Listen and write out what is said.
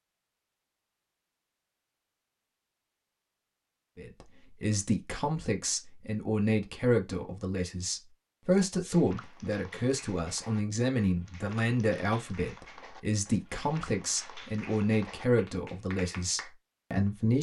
is the complex and ornate character of the letters. First thought that occurs to us on examining the Landa alphabet is the complex and ornate character of the letters. And Phoenician